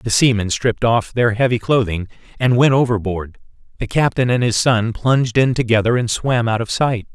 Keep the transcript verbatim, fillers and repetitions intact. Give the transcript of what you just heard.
The seamen stripped off their heavy clothing and went overboard. The captain and his son plunged in together and swam out of sight.